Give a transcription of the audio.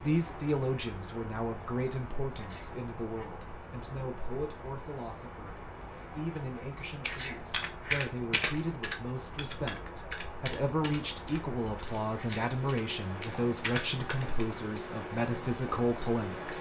These theologians were now of great importance in the world, and no poet or philosopher, even in ancient Greece, where they were treated with most respect, had ever reached equal applause and admiration with those wretched composers of metaphysical polemics.